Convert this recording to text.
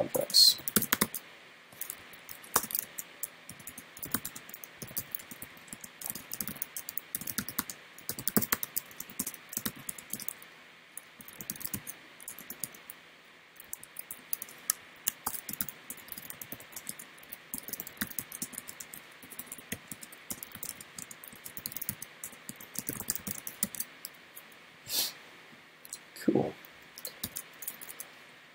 complex. Cool.